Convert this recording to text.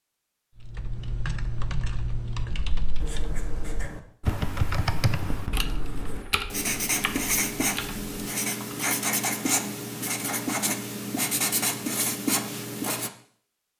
(no speech)